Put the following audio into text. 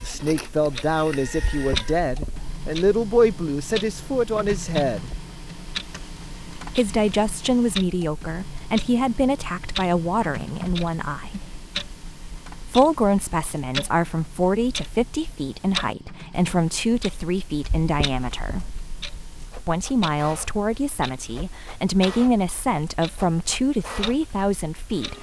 Snake fell down as if he were dead, and Little Boy Blue set his foot on his head. His digestion was mediocre, and he had been attacked by a watering in one eye. Full-grown specimens are from 40 to 50 feet in height and from 2 to 3 feet in diameter. 20 miles toward Yosemite and making an ascent of from 2,000 to 3,000 feet